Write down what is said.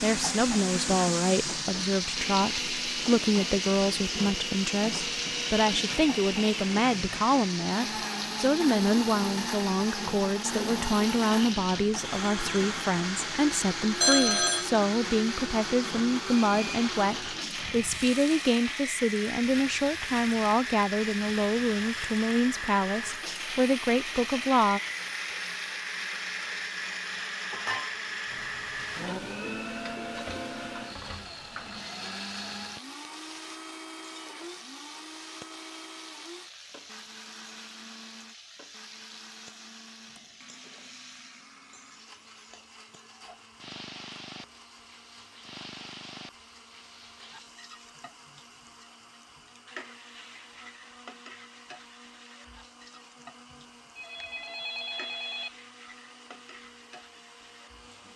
They're snub-nosed, all right, observed Trot, looking at the girls with much interest, but I should think it would make 'em mad to call 'em that. So the men unwound the long cords that were twined around the bodies of our 3 friends and set them free. So, being protected from the mud and wet, they speedily gained the city, and in a short time were all gathered in the low room of Tourmaline's palace, where the great book of law